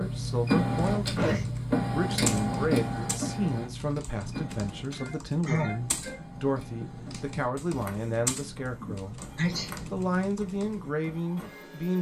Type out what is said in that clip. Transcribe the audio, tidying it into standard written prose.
silver foil tray, richly engraved with scenes from the past adventures of the Tin Woodman, Dorothy, the Cowardly Lion, and the Scarecrow. The lines of the engraving being